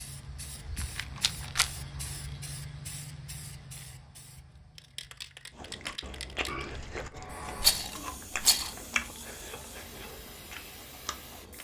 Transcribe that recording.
(no speech)